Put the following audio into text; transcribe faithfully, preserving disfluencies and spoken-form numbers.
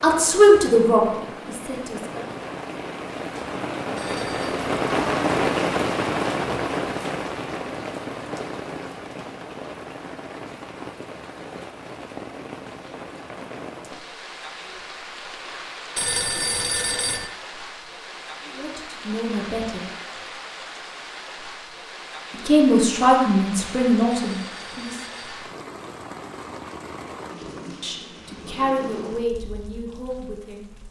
I'll swim to the rock, he said to his brother. I wanted to know her better. It came most strikingly in spring and autumn. To carry her away to a new home with him.